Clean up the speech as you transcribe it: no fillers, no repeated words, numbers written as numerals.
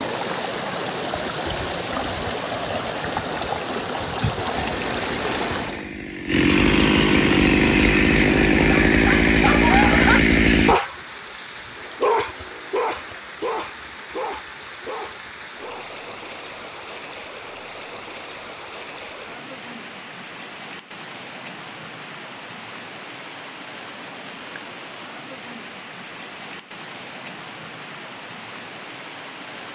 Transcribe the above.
(no speech)